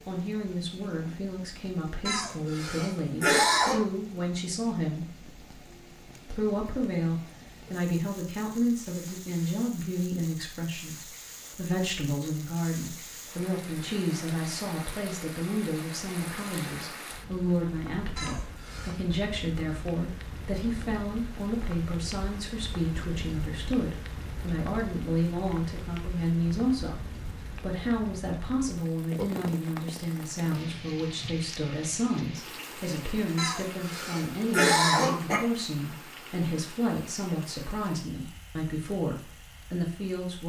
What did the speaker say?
On hearing this word, Felix came up hastily to the lady, who, when she saw him, threw up her veil, and I beheld a countenance of angelic beauty and expression. The vegetables in the garden, the milk and cheese that I saw placed at the windows of some of the cottages, allured my appetite. I conjectured, therefore, that he found on the paper signs for speech which he understood, and I ardently longed to comprehend these also. But how was that possible when I did not even understand the sounds for which they stood as signs? His appearance differed from any I had before seen, and his flight somewhat surprised me, like before, and the fields